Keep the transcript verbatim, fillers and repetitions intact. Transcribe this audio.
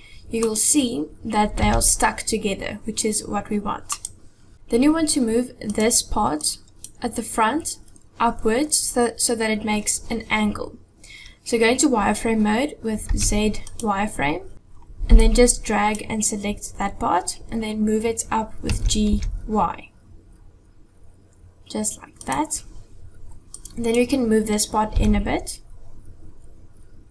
you'll see that they are stuck together, which is what we want. Then you want to move this part at the front upwards so, so that it makes an angle. So go into wireframe mode with Z wireframe, and then just drag and select that part, and then move it up with G Y. Just like that. And then we can move this part in a bit.